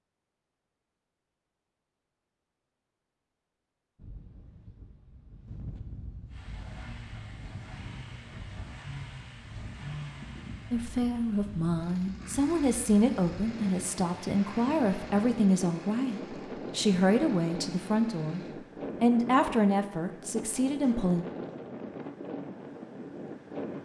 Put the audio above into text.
Affair of mine. Someone has seen it open and has stopped to inquire if everything is all right. She hurried away to the front door and, after an effort, succeeded in pulling